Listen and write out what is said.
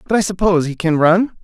But I suppose he can run?